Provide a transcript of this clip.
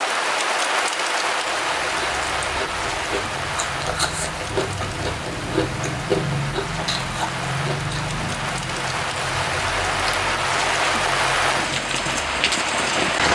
(no speech)